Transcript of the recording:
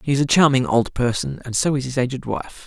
He's a charming old person, and so is his aged wife.